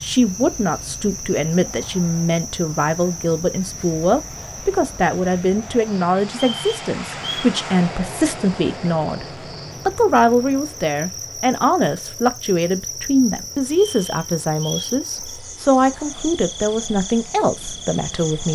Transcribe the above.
She would not stoop to admit that she meant to rival Gilbert in schoolwork, because that would have been to acknowledge his existence, which Anne persistently ignored. But the rivalry was there, and honors fluctuated between them. Diseases after zymosis, so I concluded there was nothing else the matter with me.